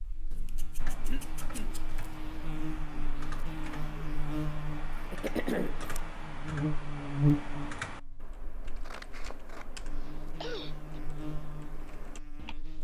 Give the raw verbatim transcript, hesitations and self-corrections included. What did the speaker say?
(no speech)